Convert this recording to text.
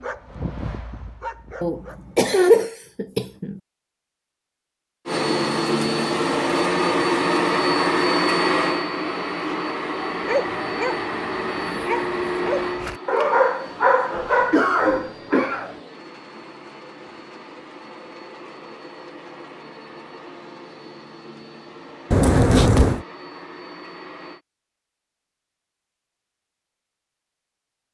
Oh.